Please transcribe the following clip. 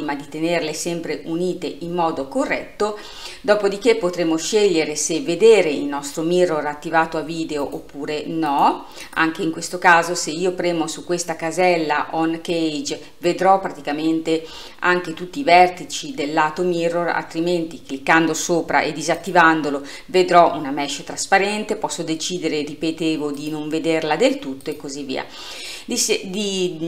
ma di tenerle sempre unite in modo corretto. Dopodiché potremo scegliere se vedere il nostro mirror attivato a video oppure no. Anche in questo caso, se io premo su questa casella on cage, vedrò praticamente anche tutti i vertici del lato mirror, altrimenti cliccando sopra e disattivandolo vedrò una mesh trasparente. Posso decidere, ripetevo, di non vederla del tutto e così via.